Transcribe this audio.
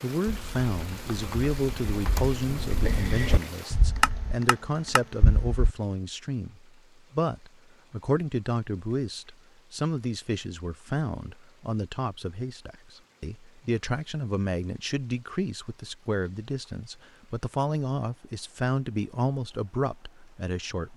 The word found is agreeable to the repulsions of the conventionalists and their concept of an overflowing stream. But, according to Dr. Buist, some of these fishes were found on the tops of haystacks. The attraction of a magnet should decrease with the square of the distance, but the falling off is found to be almost abrupt at a short